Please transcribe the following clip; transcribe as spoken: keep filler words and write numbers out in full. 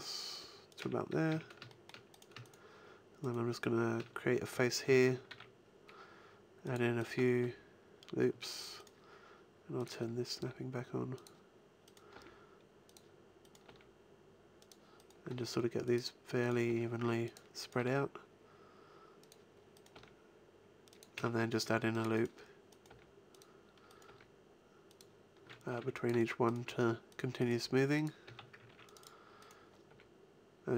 to about there. And then I'm just going to create a face here, add in a few loops, and I'll turn this snapping back on. And just sort of get these fairly evenly spread out. And then just add in a loop uh, between each one to continue smoothing.